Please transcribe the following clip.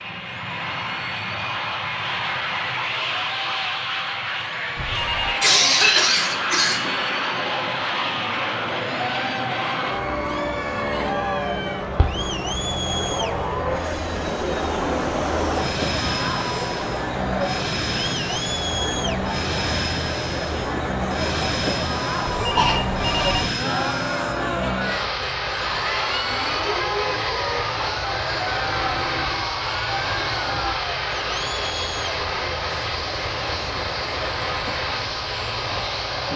(no speech)